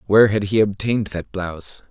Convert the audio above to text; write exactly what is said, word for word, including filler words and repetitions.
Where had he obtained that blouse?